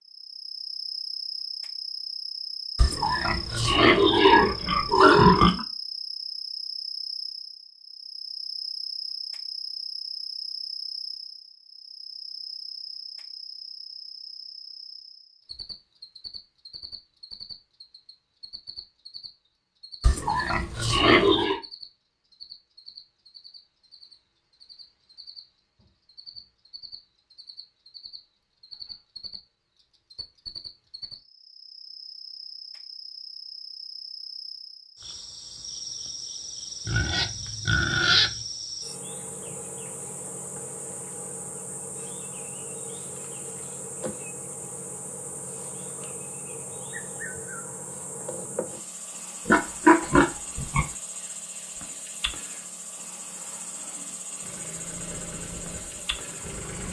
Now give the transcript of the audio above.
(no speech)